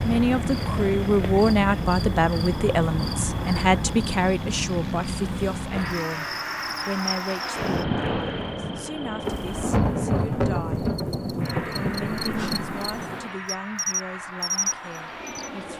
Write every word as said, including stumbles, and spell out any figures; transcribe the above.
Many of the crew were worn out by the battle with the elements and had to be carried ashore by Frithjof and Bjorn when they reached the Soon after this, Sigurd died, and lending his wife to the young hero's loving care.